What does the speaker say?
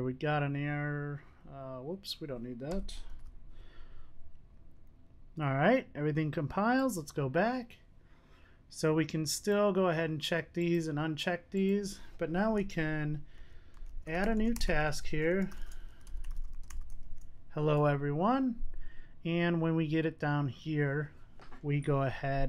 We got an error. Whoops, we don't need that. Alright, everything compiles. Let's go back. So we can still go ahead and check these and uncheck these, but now we can add a new task here. Hello everyone. And when we get it down here, we go ahead